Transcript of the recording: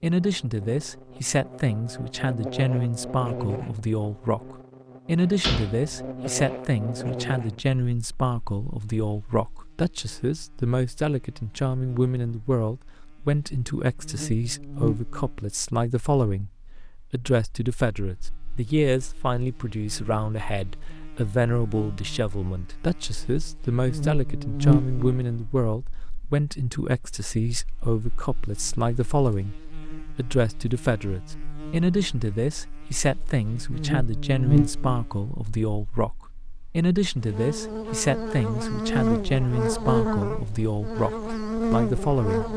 In addition to this, he set things which had the genuine sparkle of the old rock. Duchesses, the most delicate and charming women in the world, went into ecstasies over couplets like the following, addressed to the Federates. The years finally produce around the head a venerable dishevelment. Duchesses, the most delicate and charming women in the world, went into ecstasies over couplets like the following, addressed to the Federates. In addition to this, he set things which had the genuine sparkle of the old rock. Like the following.